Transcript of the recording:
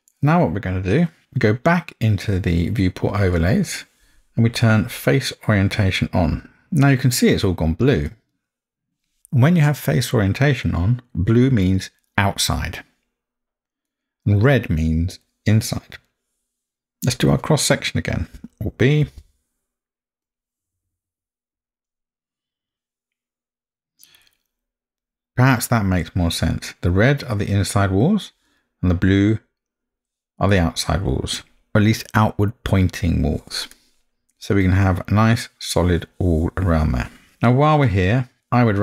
Now what we're going to do, we go back into the viewport overlays and we turn face orientation on. Now you can see it's all gone blue. When you have face orientation on, blue means outside and red means inside. Let's do our cross section again, or B. Perhaps that makes more sense. The red are the inside walls and the blue are the outside walls, or at least outward pointing walls. So we can have a nice solid wall around there. Now while we're here, I would